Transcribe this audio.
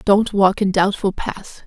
Don't walk in doubtful paths.